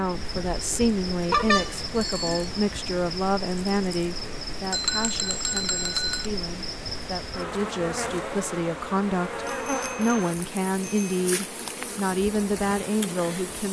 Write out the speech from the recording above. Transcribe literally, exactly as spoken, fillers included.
For that seemingly inexplicable mixture of love and vanity, that passionate tenderness of feeling, that prodigious duplicity of conduct, no one can, indeed, not even the bad angel who